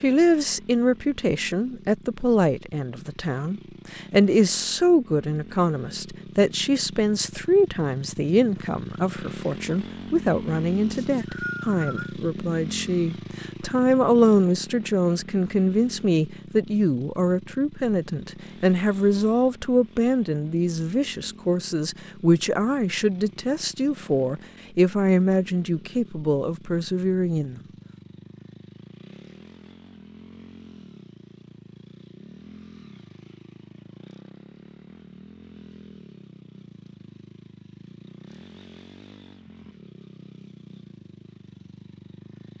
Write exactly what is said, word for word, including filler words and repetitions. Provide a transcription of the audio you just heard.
She lives in reputation at the polite end of the town, and is so good an economist that she spends three times the income of her fortune without running into debt. "Time," replied she, "time alone, Mister Jones, can convince me that you are a true penitent, and have resolved to abandon these vicious courses, which I should detest you for, if I imagined you capable of persevering in them."